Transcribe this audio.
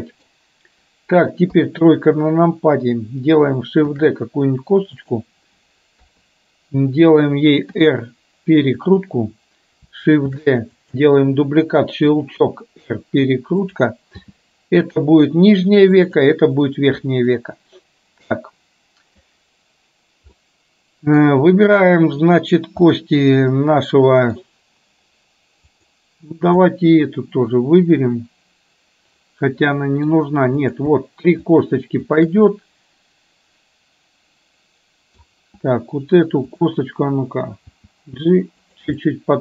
Так, теперь тройка на нампаде. Делаем Shift-D какую-нибудь косточку. Делаем ей R перекрутку. Shift-D. Делаем дубликат, щелчок, R перекрутка. Это будет нижнее веко, это будет верхнее веко. Так. Выбираем, значит, кости нашего. Давайте эту тоже выберем. Хотя она не нужна. Нет, вот 3 косточки пойдет. Так, вот эту косточку, а ну-ка, чуть-чуть